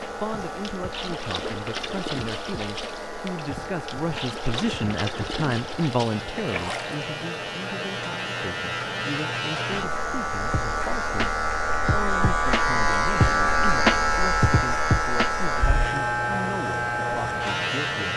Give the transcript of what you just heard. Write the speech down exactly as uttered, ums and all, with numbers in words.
fond of intellectual talk and of expressing their feelings, who discussed Russia's position at the time involuntarily introduced into their conversation, either instead of pretense or falsehood, or useless condemnation, English, less against people accused of action unknowable of the possible guilt.